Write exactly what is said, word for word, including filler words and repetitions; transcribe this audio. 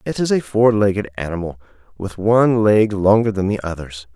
It is a four-legged animal, with one leg longer than the others.